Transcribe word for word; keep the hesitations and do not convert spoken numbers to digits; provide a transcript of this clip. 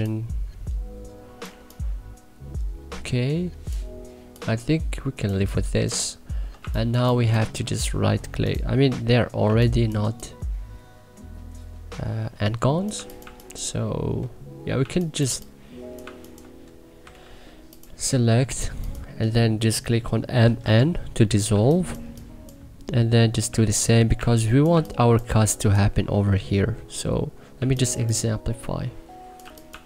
Okay, I think we can live with this. And now we have to just right click. I mean, they're already not uh, endgons, so yeah, we can just select and then just click on M N to dissolve, and then just do the same because we want our cuts to happen over here. So let me just exemplify.